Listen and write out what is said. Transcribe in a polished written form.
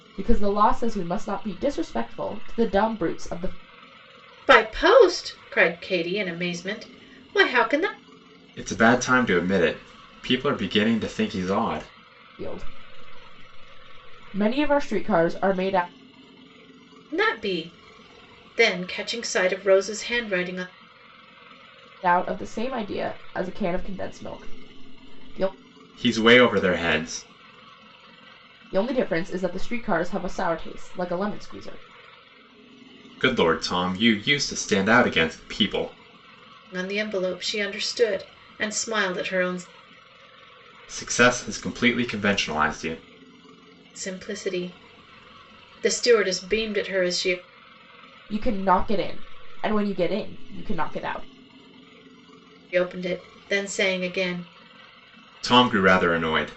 because the law says we must not be disrespectful to the dumb brutes of the... By post? Cried Katy in amazement. Why, how can that... It's a bad time to admit it. People are beginning to think he's odd. Many of our streetcars are made out... That be. Then, catching sight of Rose's handwriting on... out of the same idea as a can of condensed milk. He's way over their heads. The only difference is that the streetcars have a sour taste, like a lemon squeezer. Good Lord, Tom, you used to stand out against people. On the envelope she understood, and smiled at her own... Success has completely conventionalized you. Simplicity. The stewardess beamed at her as she... You cannot get in, and when you get in, you cannot get out. She opened it, then saying again... Tom grew rather annoyed.